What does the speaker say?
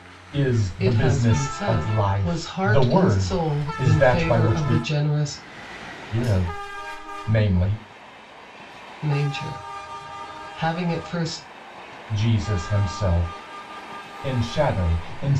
is the business of life. The word is that by which we generous live, namely nature, having at first Jesus himself in shadow, in